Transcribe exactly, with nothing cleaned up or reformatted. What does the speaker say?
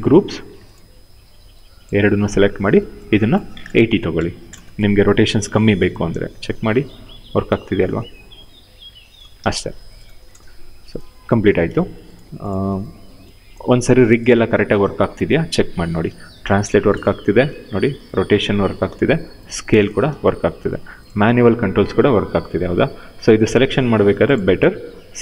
Groups ಎರಡನ್ನೂ select ಮಾಡಿ ಇದನ್ನು ಏಯ್ಟಿ ತೊಗೊಳ್ಳಿ. ನಿಮಗೆ ರೊಟೇಷನ್ಸ್ ಕಮ್ಮಿ ಬೇಕು ಅಂದರೆ ಚೆಕ್ ಮಾಡಿ, ವರ್ಕ್ ಆಗ್ತಿದೆ ಅಲ್ವಾ, ಅಷ್ಟೇ. ಸೊ ಕಂಪ್ಲೀಟ್ ಆಯಿತು. ಒಂದು ಸರಿ ರಿಗ್ ಎಲ್ಲ ಕರೆಕ್ಟಾಗಿ ವರ್ಕ್ ಆಗ್ತಿದೆಯಾ ಚೆಕ್ ಮಾಡಿ ನೋಡಿ. ಟ್ರಾನ್ಸ್ಲೇಟ್ ವರ್ಕ್ ಆಗ್ತಿದೆ ನೋಡಿ, ರೊಟೇಷನ್ ವರ್ಕ್ ಆಗ್ತಿದೆ, ಸ್ಕೇಲ್ ಕೂಡ ವರ್ಕ್ ಆಗ್ತಿದೆ, ಮ್ಯಾನ್ಯುವಲ್ ಕಂಟ್ರೋಲ್ಸ್ ಕೂಡ ವರ್ಕ್ ಆಗ್ತಿದೆ, ಹೌದಾ. ಸೊ ಇದು ಸೆಲೆಕ್ಷನ್ ಮಾಡಬೇಕಾದ್ರೆ ಬೆಟರ್